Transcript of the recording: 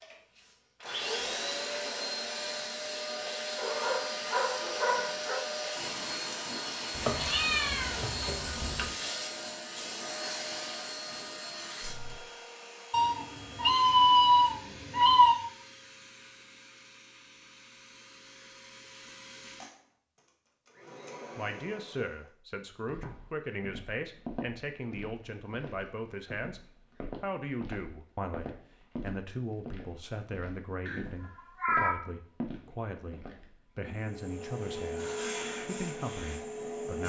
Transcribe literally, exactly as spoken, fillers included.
"My dear sir," said Scrooge, quickening his pace, and taking the old gentleman by both his hands, "how do you do?" Twilight, and the two old people sat there in the gray evening, quietly, quietly, their hands in each other's hands, keeping company, but now